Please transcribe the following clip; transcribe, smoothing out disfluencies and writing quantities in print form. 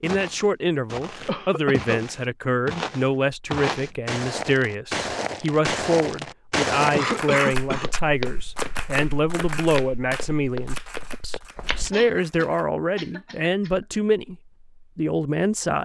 In that short interval, other events had occurred, no less terrific and mysterious. He rushed forward, with eyes glaring like a tiger's, and leveled a blow at Maximilian. Snares there are already, and but too many. The old man sighed.